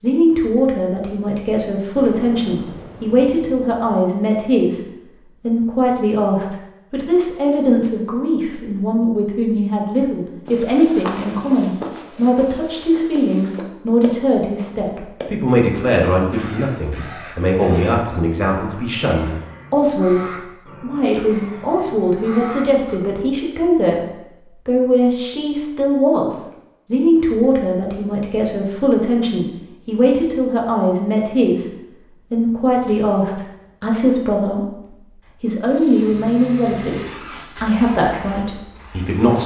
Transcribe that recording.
Leaning toward her that he might get her full attention, he waited till her eyes met his, then quietly asked, with this evidence of grief in one with whom he had little, if anything, in common, neither touched his feelings nor deterred his step: "People may declare that I'm good for nothing. They may hold me up as an example to be shunned." Oswald! Why, it was Oswald who had suggested that he should go there. Go where she still was. Leaning toward her that he might get her full attention, he waited till her eyes met his, then quietly asked, "As his brother, his only remaining relative, I have that right?" He could not